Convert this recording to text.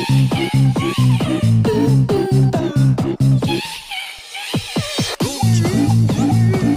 (no speech)